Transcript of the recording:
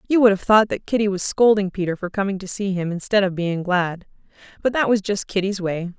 You would have thought that Kitty was scolding Peter for coming to see him instead of being glad. But that was just Kitty's way.